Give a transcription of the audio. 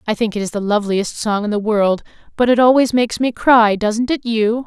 I think it is the loveliest song in the world, but it always makes me cry, doesn't it you?